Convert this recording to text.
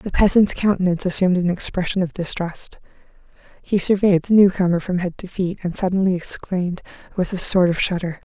The peasant's countenance assumed an expression of distrust. He surveyed the newcomer from head to feet and suddenly exclaimed, with a sort of shudder,